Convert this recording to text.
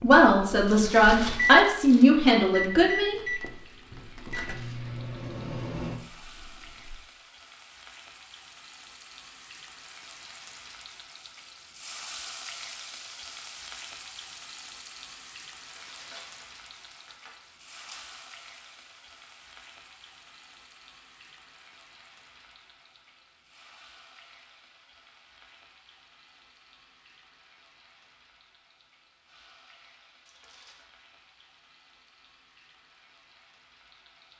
"Well," said Lestrade, "I've seen you handle a good many